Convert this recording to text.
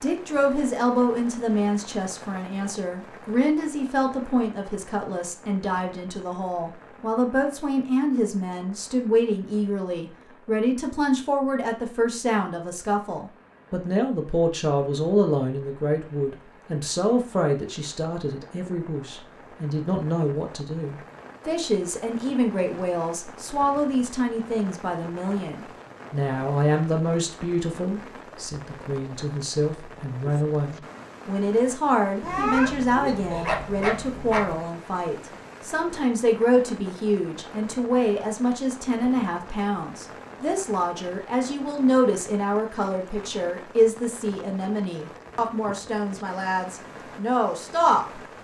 Dick drove his elbow into the man's chest for an answer, grinned as he felt the point of his cutlass, and dived into the hole, while the boatswain and his men stood waiting eagerly, ready to plunge forward at the first sound of a scuffle. But now the poor child was all alone in the great wood, and so afraid that she started at every bush, and did not know what to do. Fishes, and even great whales, swallow these tiny things by the million. "Now I am the most beautiful," said the Queen to herself, and ran away. When it is hard, he ventures out again, ready to quarrel and fight. Sometimes they grow to be huge, and to weigh as much as 10.5 pounds. This lodger, as you will notice in our colored picture, is the sea anemone. "Off more stones, my lads." "No, stop!"